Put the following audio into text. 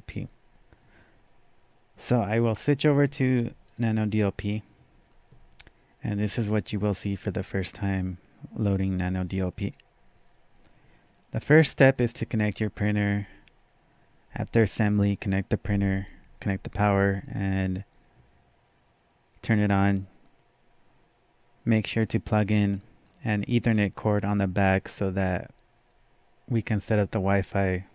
DLP. So I will switch over to Nano DLP, and this is what you will see for the first time loading Nano DLP. The first step is to connect your printer. After assembly, connect the printer, connect the power, and turn it on. Make sure to plug in an Ethernet cord on the back so that we can set up the Wi-Fi